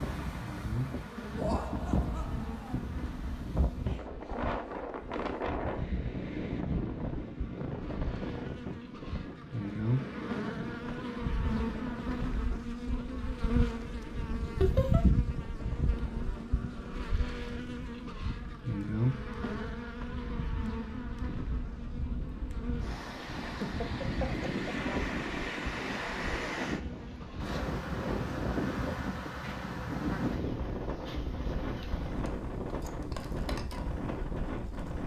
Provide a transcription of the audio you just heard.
(no speech)